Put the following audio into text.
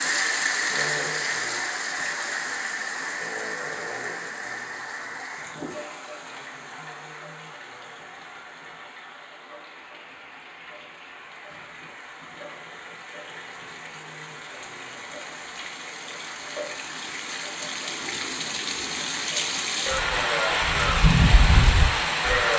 (no speech)